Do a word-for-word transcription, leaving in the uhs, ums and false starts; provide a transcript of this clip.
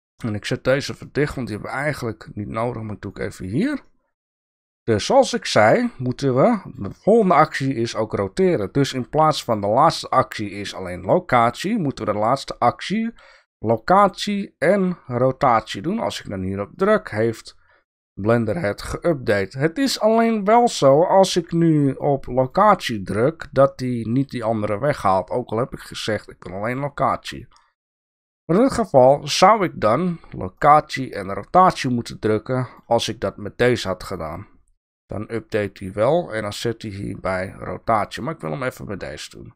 En ik zet deze even dicht, want die hebben we eigenlijk niet nodig. Maar doe ik even hier. Dus zoals ik zei, moeten we, de volgende actie is ook roteren. Dus in plaats van de laatste actie is alleen locatie, moeten we de laatste actie, locatie en rotatie doen. Als ik dan hierop druk, heeft Blender het geüpdate. Het is alleen wel zo, als ik nu op locatie druk, dat die niet die andere weghaalt. Ook al heb ik gezegd, ik wil alleen locatie. Maar in dit geval zou ik dan locatie en rotatie moeten drukken als ik dat met deze had gedaan. Dan update hij wel en dan zet hij hier bij rotatie. Maar ik wil hem even met deze doen.